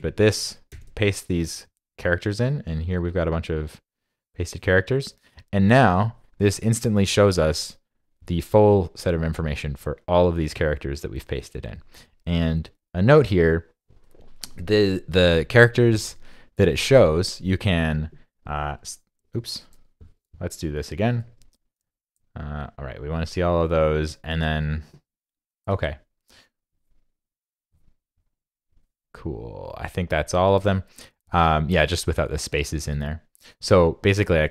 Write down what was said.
But this pastes these characters in, and here we've got a bunch of pasted characters. And now this instantly shows us the full set of information for all of these characters that we've pasted in. And a note here, the characters that it shows, you can, oops, let's do this again. All right, we want to see all of those, and then, okay. Cool, I think that's all of them. Yeah, just without the spaces in there. So basically I